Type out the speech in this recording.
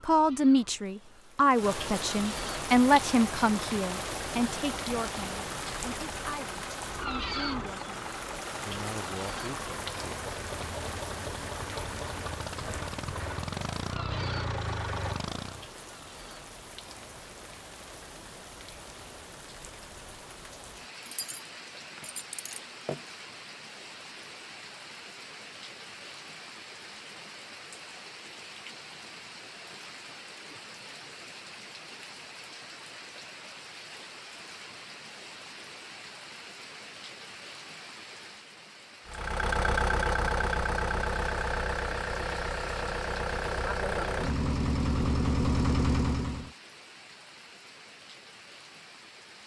Call Dmitri. I will fetch him, and let him come here, and take your hand, and his island, and bring your hand.